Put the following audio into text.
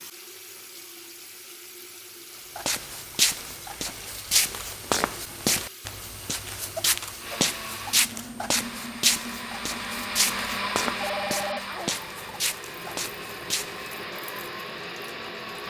(no speech)